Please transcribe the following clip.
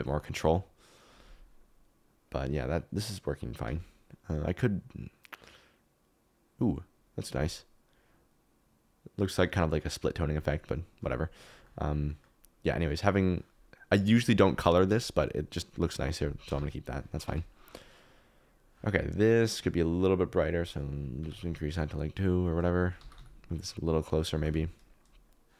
bit more control. But yeah, this is working fine. I could... Ooh, that's nice. Looks like kind of like a split toning effect, but whatever. Yeah, anyways, I usually don't color this, but it just looks nice here, so I'm going to keep that. That's fine. Okay, this could be a little bit brighter, so just increase that to like 2 or whatever. Move this a little closer, maybe.